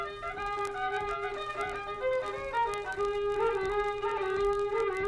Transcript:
(no speech)